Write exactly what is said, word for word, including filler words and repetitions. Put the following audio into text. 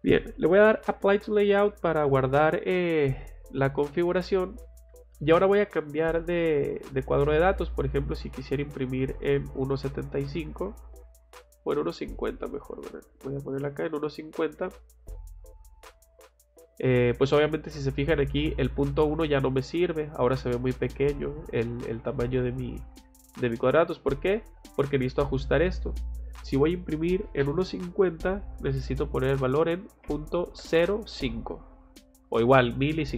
Bien, le voy a dar Apply to Layout para guardar eh, la configuración. Y ahora voy a cambiar de, de cuadro de datos. Por ejemplo, si quisiera imprimir en uno setenta y cinco o en uno cincuenta mejor, ¿verdad? Voy a ponerla acá en uno cincuenta. Eh, pues obviamente si se fijan aquí el punto uno ya no me sirve. Ahora se ve muy pequeño el, el tamaño de mi, de mi cuadro de datos. ¿Por qué? Porque necesito ajustar esto. Si voy a imprimir en uno cincuenta necesito poner el valor en punto cero cinco. O igual mil y cincuenta.